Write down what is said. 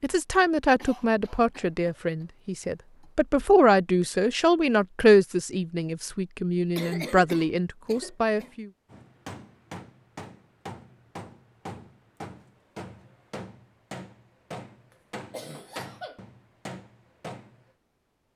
"It is time that I took my departure, dear friend," he said. "But before I do so, shall we not close this evening of sweet communion and brotherly intercourse by a few..."